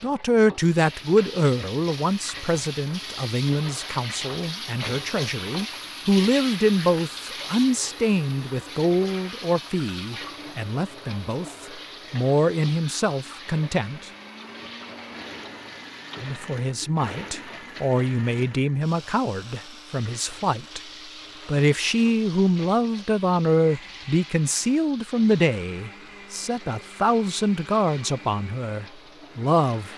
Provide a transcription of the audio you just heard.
Daughter to that good Earl, once President of England's Council and her Treasury, who lived in both unstained with gold or fee, and left them both more in himself content. For his might, or you may deem him a coward from his flight. But if she whom love doth honour be concealed from the day, set 1,000 guards upon her. Love